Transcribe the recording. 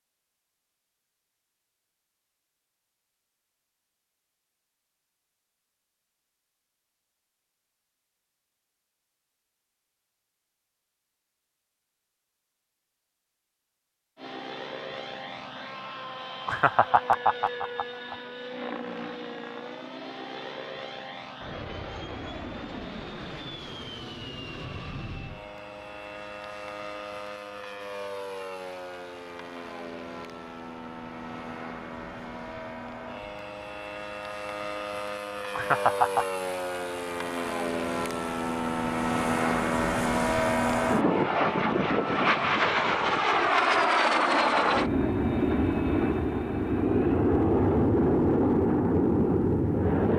(no speech)